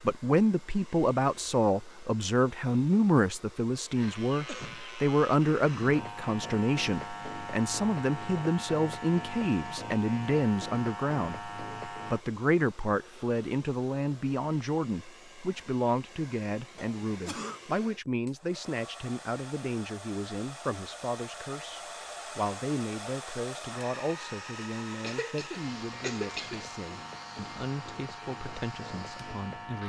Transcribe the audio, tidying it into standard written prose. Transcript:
But when the people about Saul observed how numerous the Philistines were, they were under a great consternation, and some of them hid themselves in caves and in dens underground. But the greater part fled into the land beyond Jordan, which belonged to Gad and Reuben, by which means they snatched him out of the danger he was in from his father's curse, while they made their prayers to God also for the young man, that he would remit his sin. An untasteful pretentiousness upon every